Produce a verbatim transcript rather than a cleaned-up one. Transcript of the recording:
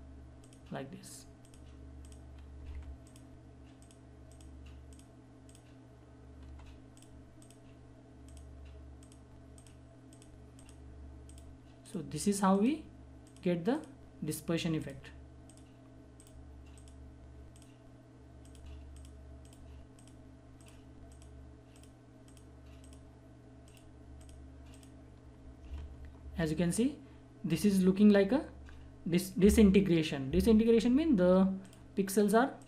like this. So this is how we get the dispersion effect. As you can see, this is looking like a dis disintegration. Disintegration means the pixels are